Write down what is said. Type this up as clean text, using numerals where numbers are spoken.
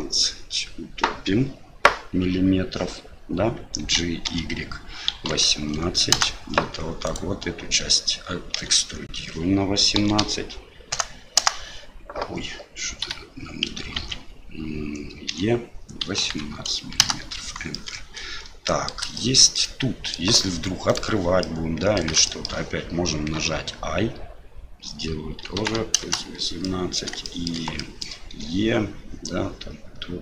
28 миллиметров, да, GY18. Это вот так вот эту часть отэкструдируем на 18. Ой, что-то намудрил. Е18 миллиметров. Enter. Так, есть тут, если вдруг открывать будем, да, или что-то, опять можем нажать I. Сделаю тоже, то есть 18 и Е, да, там